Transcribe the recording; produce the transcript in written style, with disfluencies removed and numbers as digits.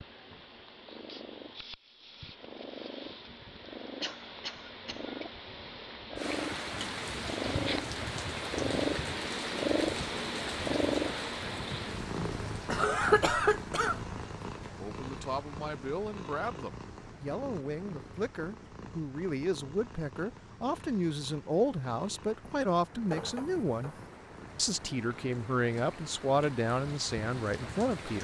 Open the top of my bill and grab them. Yellowwing the flicker, who really is a woodpecker, often uses an old house, but quite often makes a new one. Mrs. Teeter came hurrying up and squatted down in the sand right in front of Peter.